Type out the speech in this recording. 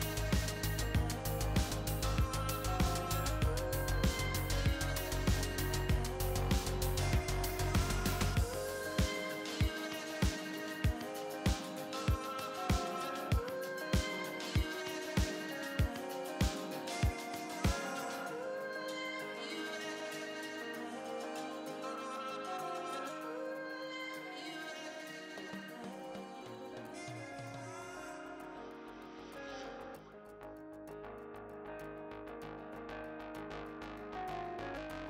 (no speech)